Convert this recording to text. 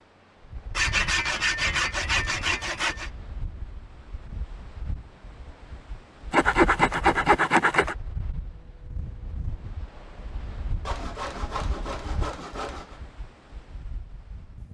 (no speech)